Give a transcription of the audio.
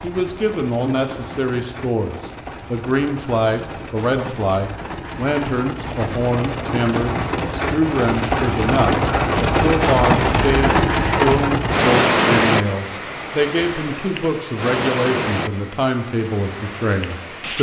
He was given all necessary stores: a green flag, a red flag, lanterns, a horn, hammer, screw wrench for the nuts, a crowbar, spade, broom, rope, and nails. They gave him 2 books of regulations and the timetable of the train.